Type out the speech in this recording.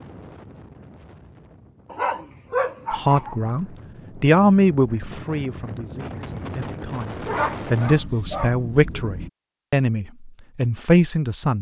Hard ground. The army will be free from disease of every kind, and this will spell victory. Enemy, in facing the sun,